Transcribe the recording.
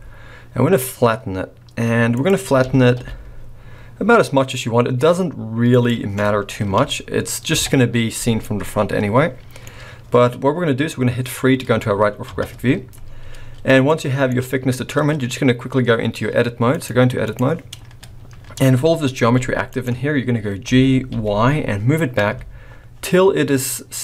And we're going to flatten it. And we're going to flatten it about as much as you want. It doesn't really matter too much. It's just going to be seen from the front anyway. But what we're going to do is we're going to hit 3 to go into our right orthographic view. And once you have your thickness determined, you're just going to quickly go into your edit mode. So go into edit mode. And with all of this geometry active in here, you're going to go G, Y, and move it back till it is